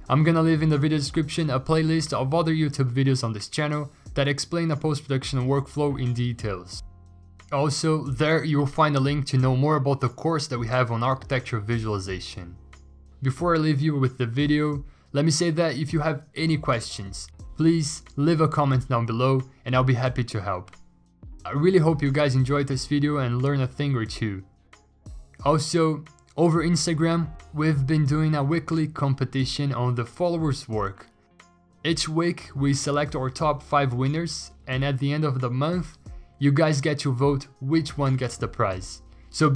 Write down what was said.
I'm gonna leave in the video description a playlist of other YouTube videos on this channel that explain a post-production workflow in details. Also, there you will find a link to know more about the course that we have on architecture visualization. Before I leave you with the video, let me say that if you have any questions, please leave a comment down below and I'll be happy to help. I really hope you guys enjoyed this video and learned a thing or two. Also, over Instagram, we've been doing a weekly competition on the followers' work. Each week we select our top 5 winners, and at the end of the month, you guys get to vote which one gets the prize. So